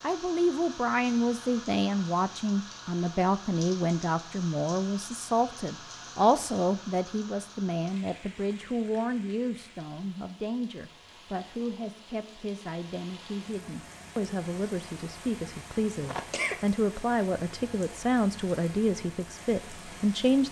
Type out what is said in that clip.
I believe O'Brien was the man watching on the balcony when Dr. Moore was assaulted. Also, that he was the man at the bridge who warned you, Stone, of danger, but who has kept his identity hidden. Always have the liberty to speak as he pleases, and to apply what articulate sounds to what ideas he thinks fit, and change